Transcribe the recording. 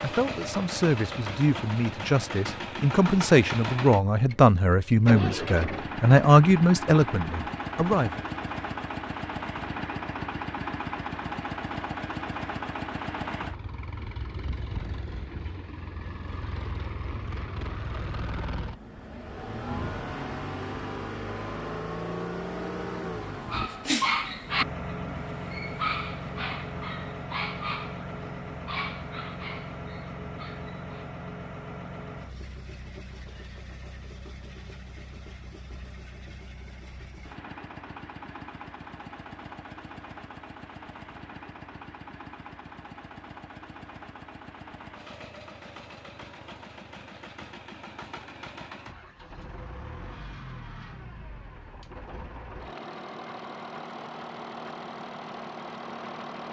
I felt that some service was due from me to justice in compensation of the wrong I had done her a few moments ago, and I argued most eloquently. Arrival.